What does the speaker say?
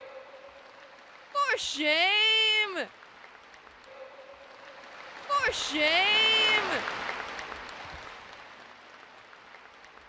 For shame! For shame!